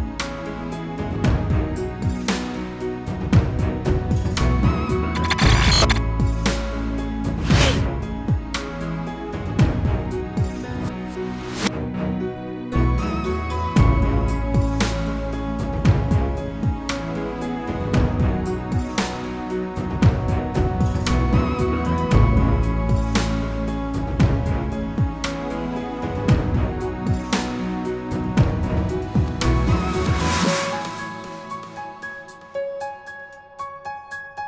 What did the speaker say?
(no speech)